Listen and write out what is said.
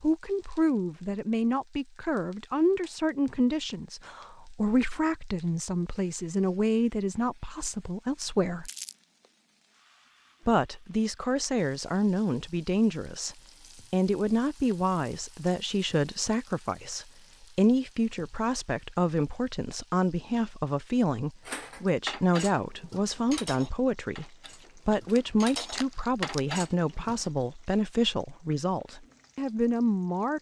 Who can prove that it may not be curved under certain conditions, or refracted in some places in a way that is not possible elsewhere? But these corsairs are known to be dangerous, and it would not be wise that she should sacrifice any future prospect of importance on behalf of a feeling which, no doubt, was founded on poetry, but which might too probably have no possible beneficial result. I have been a martyr